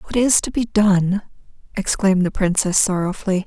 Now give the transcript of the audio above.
What is to be done?" exclaimed the princess sorrowfully.